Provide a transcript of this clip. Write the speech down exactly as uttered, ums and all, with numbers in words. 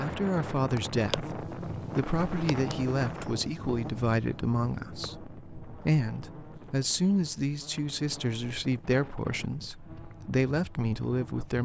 After our father's death, the property that he left was equally divided among us, and, as soon as these two sisters received their portions, they left me to live with their